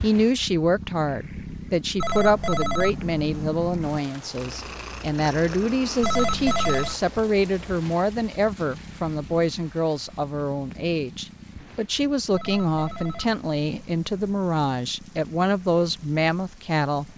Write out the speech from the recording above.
He knew she worked hard, that she put up with a great many little annoyances, and that her duties as a teacher separated her more than ever from the boys and girls of her own age. But she was looking off intently into the mirage at one of those mammoth cattle